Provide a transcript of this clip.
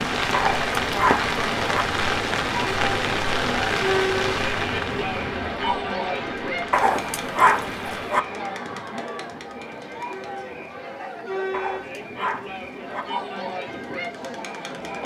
(no speech)